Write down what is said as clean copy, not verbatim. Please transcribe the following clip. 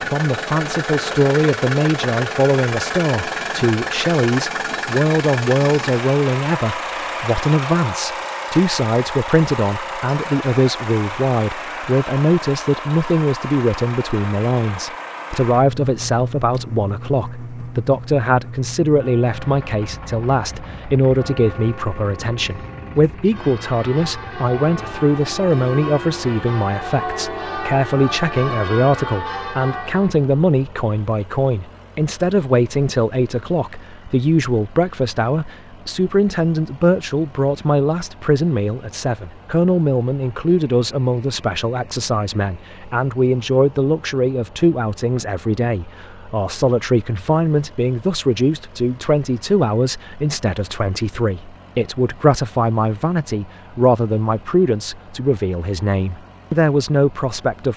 From the fanciful story of the Magi following a star, to Shelley's world on worlds are rolling ever, what an advance! 2 sides were printed on, and the others ruled wide, with a notice that nothing was to be written between the lines. It arrived of itself about 1 o'clock. The doctor had considerately left my case till last, in order to give me proper attention. With equal tardiness, I went through the ceremony of receiving my effects, carefully checking every article, and counting the money coin by coin. Instead of waiting till 8 o'clock, the usual breakfast hour, Superintendent Birchall brought my last prison meal at 7. Colonel Milman included us among the special exercise men, and we enjoyed the luxury of 2 outings every day, our solitary confinement being thus reduced to 22 hours instead of 23. It would gratify my vanity rather than my prudence to reveal his name. There was no prospect of